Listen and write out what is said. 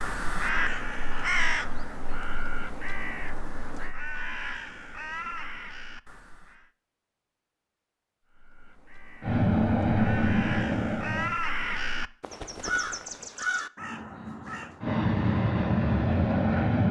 (no speech)